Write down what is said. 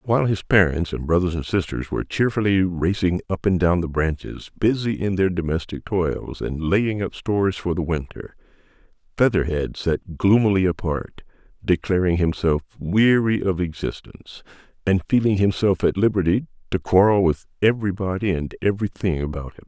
While his parents and brothers and sisters were cheerfully racing up and down the branches, busy in their domestic toils and laying up stores for the winter, Featherhead sat gloomily apart, declaring himself weary of existence, and feeling himself at liberty to quarrel with everybody and everything about him.